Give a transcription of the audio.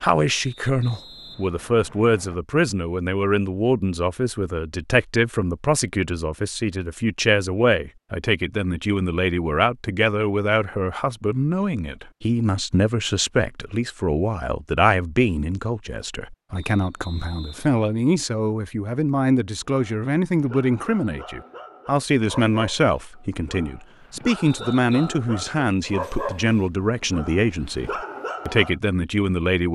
"How is she, Colonel?" were the first words of the prisoner when they were in the warden's office with a detective from the prosecutor's office seated a few chairs away. "I take it then that you and the lady were out together without her husband knowing it?" "He must never suspect, at least for a while, that I have been in Colchester." "I cannot compound a felony, so if you have in mind the disclosure of anything that would incriminate you—" "I'll see this man myself," he continued, speaking to the man into whose hands he had put the general direction of the agency. "I take it then that you and the lady